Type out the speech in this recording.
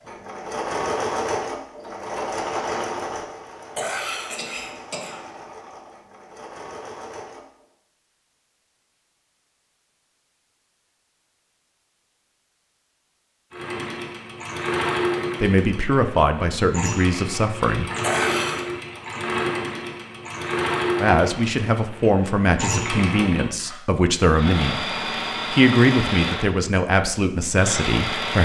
They may be purified by certain degrees of suffering. As we should have a form for matches of convenience, of which there are many. He agreed with me that there was no absolute necessity for